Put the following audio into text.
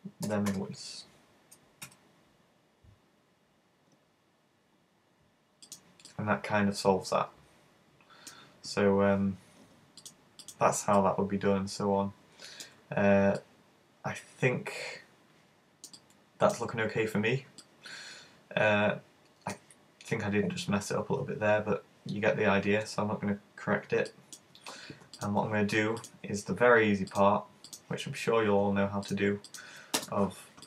Dame voice. And that kind of solves that. So that's how that would be done and so on. I think that's looking okay for me. I think I did just mess it up a little bit there, but you get the idea, so I'm not going to correct it. And what I'm going to do is the very easy part, which I'm sure you'll all know how to do, of